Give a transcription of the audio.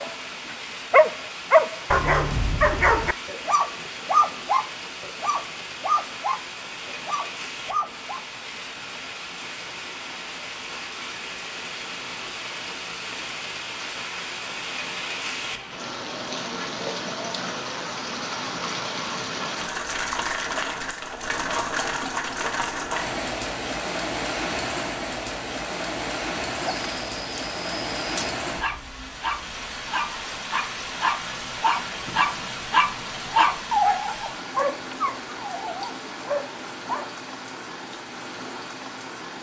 (no speech)